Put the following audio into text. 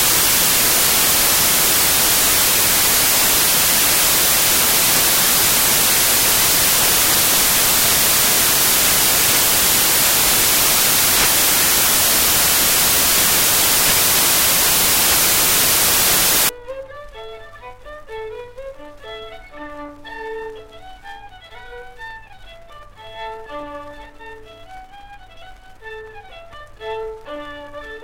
(no speech)